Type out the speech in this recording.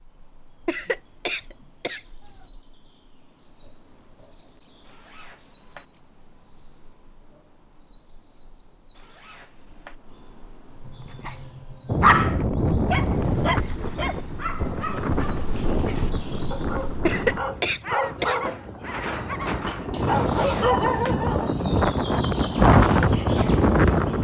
(no speech)